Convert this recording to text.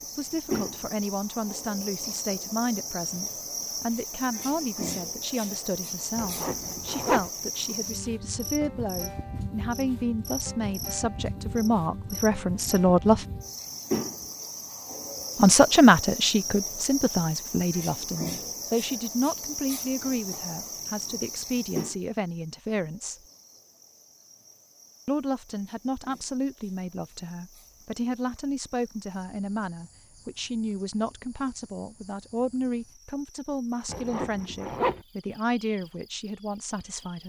It was difficult for anyone to understand Lucy's state of mind at present, and it can hardly be said that she understood it herself. She felt that she had received a severe blow in having been thus made the subject of remark with reference to Lord Lufton. On such a matter she could sympathise with Lady Lufton, though she did not completely agree with her as to the expediency of any interference. Lord Lufton had not absolutely made love to her, but he had latterly spoken to her in a manner which she knew was not compatible with that ordinary, comfortable, masculine friendship with the idea of which she had once satisfied